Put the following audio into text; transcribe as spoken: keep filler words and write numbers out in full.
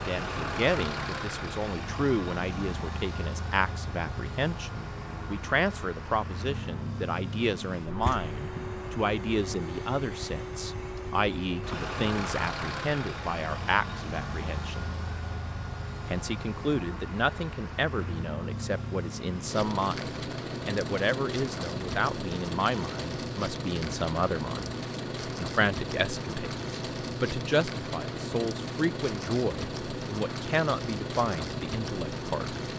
and forgetting that this was only true when ideas were taken as acts of apprehension, we transfer the proposition that ideas are in the mind to ideas in the other sense, that is to the things apprehended by our acts of apprehension. Hence he concluded that nothing can ever be known except what is in some mind, and that whatever is known without being in my mind must be in some other mind. In frantic escapades, but to justify the soul's frequent joy in what cannot be defined to the intellect part.